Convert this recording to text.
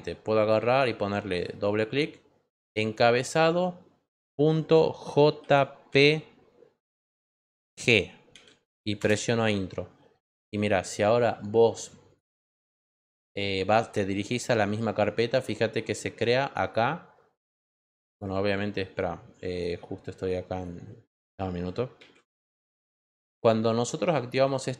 Puedo agarrar y ponerle doble clic. Encabezado.jpg y presiono intro. Y mira, si ahora vos te dirigís a la misma carpeta, fíjate que se crea acá. Bueno, obviamente, espera, justo estoy acá en un minuto. Cuando nosotros activamos